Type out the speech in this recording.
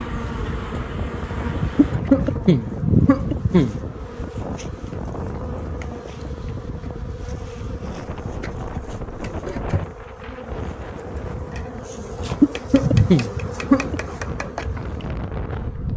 (no speech)